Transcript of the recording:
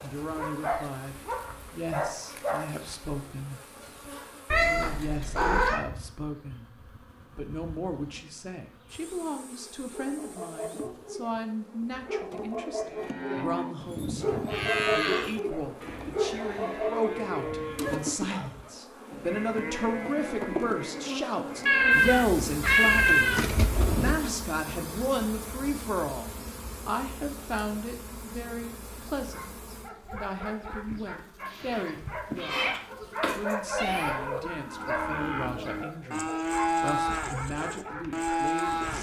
Deuteronomy replied, "Yes, I have spoken. Yes, I have spoken." But no more would she say. "She belongs to a friend of mine, so I'm naturally interested." Around the home circle, the equal, the cheering broke out in silence. Then another terrific burst, shouts, yells, and clappings. The mascot had won the free-for-all. "I have found it very pleasant, and I have been wet, very wet." Women sang and danced for Fairy Raja Indra, whilst the magic lute played its